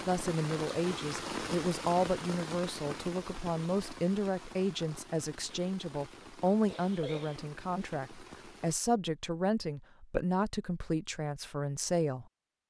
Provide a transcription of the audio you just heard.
Thus, in the Middle Ages, it was all but universal to look upon most indirect agents as exchangeable only under the renting contract, as subject to renting but not to complete transfer and sale.